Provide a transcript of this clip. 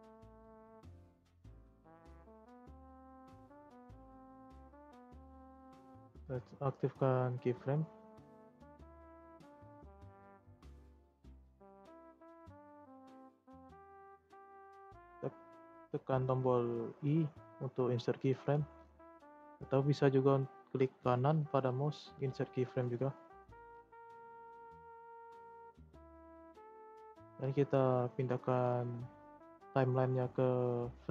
Let's aktifkan keyframe. Tekan tombol I untuk insert keyframe, atau bisa juga klik kanan pada mouse insert keyframe juga. Dan kita pindahkan timelinenya ke